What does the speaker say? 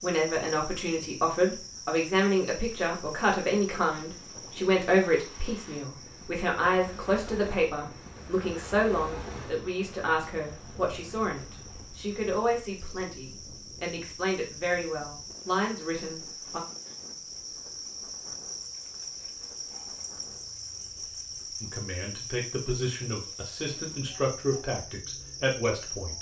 Whenever an opportunity offered of examining a picture or cut of any kind, she went over it piecemeal, with her eyes close to the paper, looking so long that we used to ask her what she saw in it. She could always see plenty, and explained it very well. Lines written on command to take the position of Assistant Instructor of Tactics at West Point.